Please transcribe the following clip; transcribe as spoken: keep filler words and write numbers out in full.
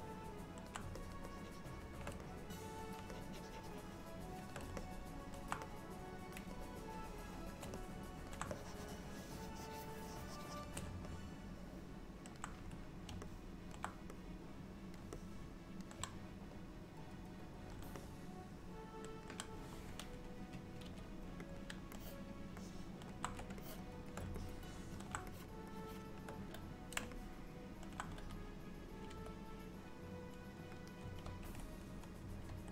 (no speech)